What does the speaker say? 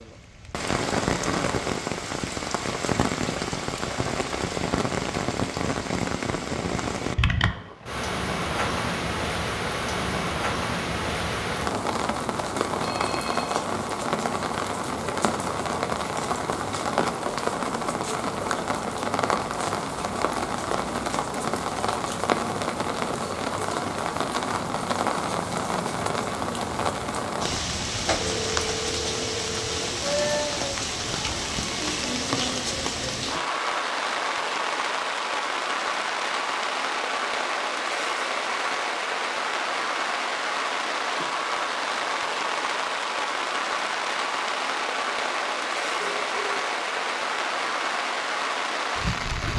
(no speech)